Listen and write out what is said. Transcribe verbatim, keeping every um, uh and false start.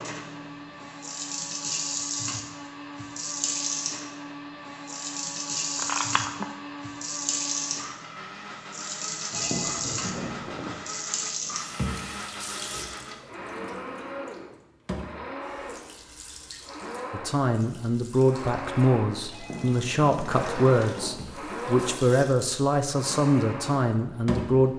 Time and the broad-backed moors, and the sharp-cut words, which forever slice asunder time and the broad